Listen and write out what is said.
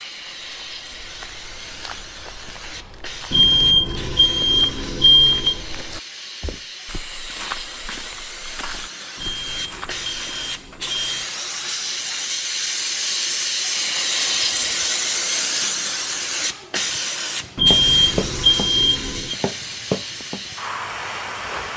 (no speech)